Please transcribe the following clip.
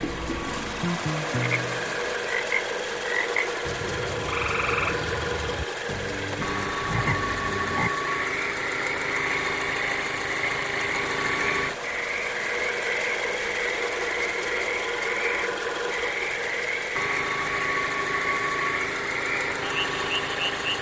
(no speech)